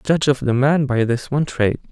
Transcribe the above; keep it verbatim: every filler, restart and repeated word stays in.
Judge of the man by this one trait.